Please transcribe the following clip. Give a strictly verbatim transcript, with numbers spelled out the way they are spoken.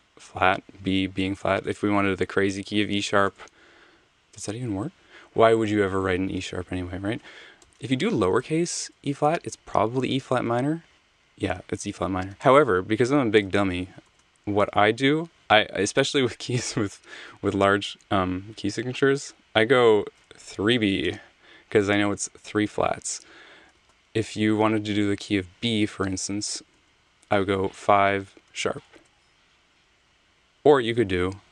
flat, B being flat. If we wanted the crazy key of E sharp, does that even work? Why would you ever write an E sharp anyway, right? If you do lowercase E flat, it's probably E flat minor. Yeah, it's E flat minor. However, because I'm a big dummy, what I do, I especially with keys with with large um, key signatures, I go three B because I know it's three flats. If you wanted to do the key of B, for instance, I would go five sharp. Or you could do